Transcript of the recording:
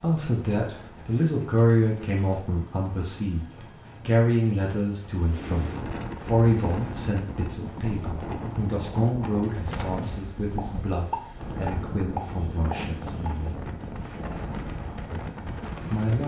After that, the little courier came often unperceived, carrying letters to and from, for Yvonne sent bits of paper, and Gaston wrote his answers with his blood and a quill from Blanchette's memory. My